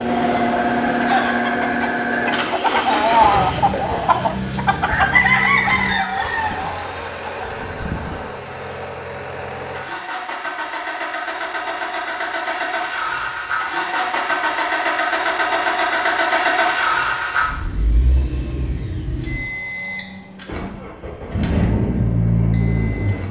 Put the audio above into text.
(no speech)